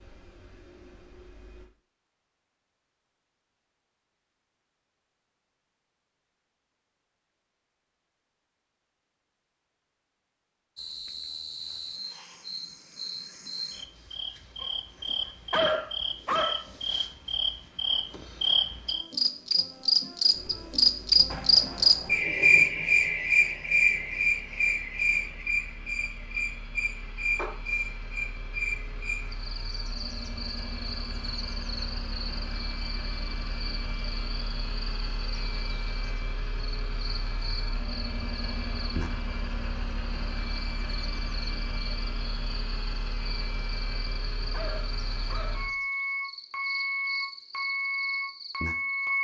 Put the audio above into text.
Nah.